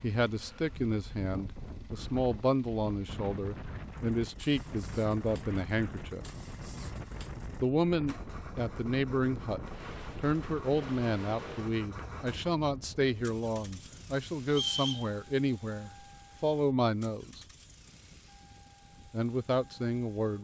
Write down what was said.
He had a stick in his hand, a small bundle on his shoulder, and his cheek was bound up in a handkerchief. The woman at the neighboring hut turned her old man out to weed. "I shall not stay here long. I shall go somewhere, anywhere. Follow my nose." And without saying a word,